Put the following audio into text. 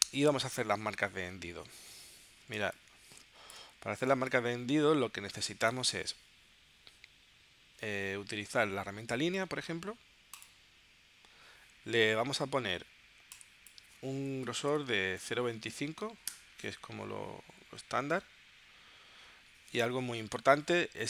Y vamos a hacer las marcas de hendido. Mirad, para hacer las marcas de hendido lo que necesitamos es utilizar la herramienta línea, por ejemplo. Le vamos a poner un grosor de 0,25, que es como lo estándar. Y algo muy importante es